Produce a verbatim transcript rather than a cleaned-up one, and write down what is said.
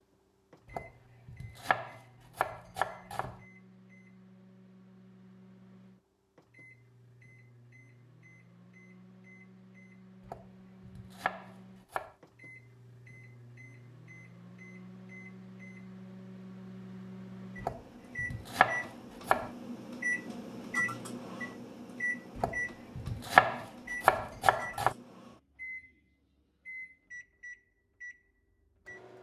(no speech)